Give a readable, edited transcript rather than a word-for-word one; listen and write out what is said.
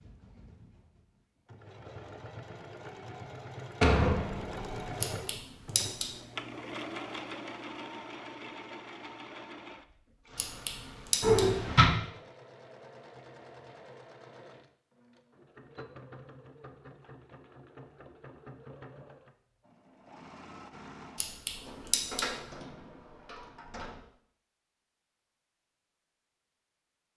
(no speech)